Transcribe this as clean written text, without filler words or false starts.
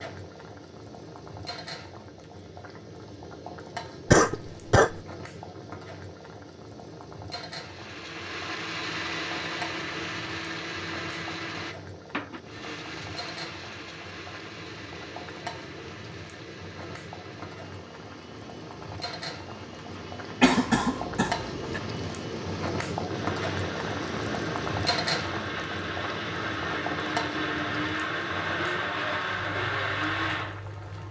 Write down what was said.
(no speech)